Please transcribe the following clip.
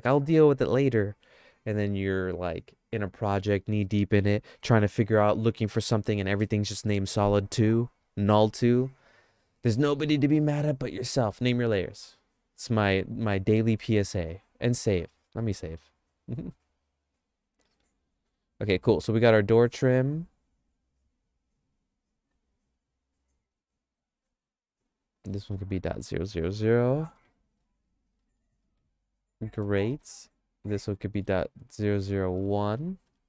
I'll deal with it later. And then you're like in a project, knee deep in it, trying to figure out, looking for something, and everything's just named solid 2, null 2. There's nobody to be mad at but yourself. Name your layers. It's my daily PSA. And save. Let me save. Okay, cool. So we got our door trim. This one could be .000. Great. This one could be .001.